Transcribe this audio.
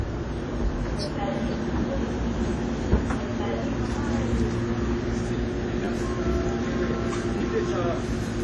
(no speech)